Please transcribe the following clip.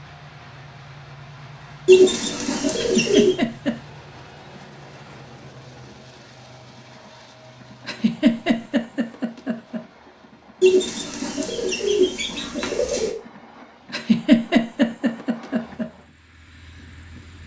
(no speech)